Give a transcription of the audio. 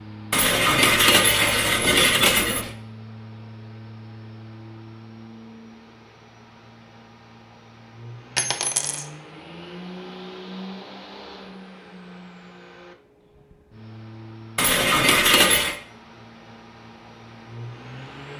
(no speech)